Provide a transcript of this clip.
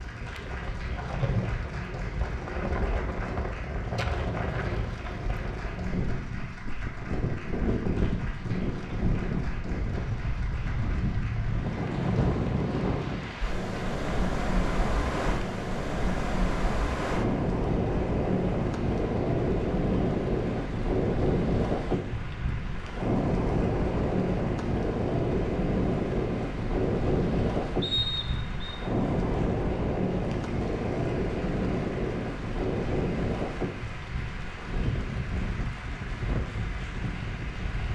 (no speech)